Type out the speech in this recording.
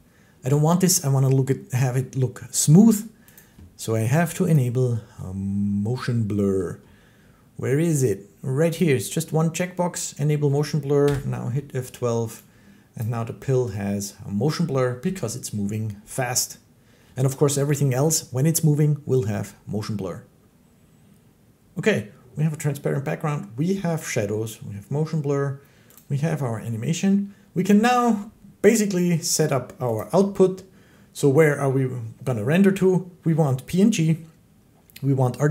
I don't want this. I want to have it look smooth. So I have to enable motion blur. Where is it? Right here. It's just one checkbox, enable motion blur. Now hit F12. And now the pill has a motion blur because it's moving fast. And of course, everything else, when it's moving, will have motion blur. Okay, we have a transparent background. We have shadows. We have motion blur. We have our animation. We can now basically set up our output. So where are we going to render to? We want PNG. We want